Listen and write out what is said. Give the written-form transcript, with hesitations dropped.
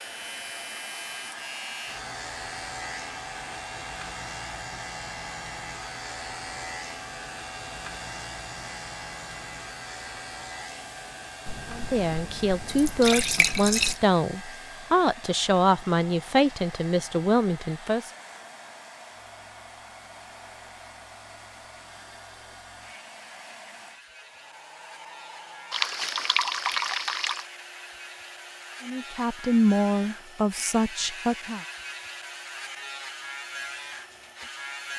There and killed 2 birds with 1 stone. I ought to show off my new phaeton to Mr. Wilmington first. Any captain more of such a cup?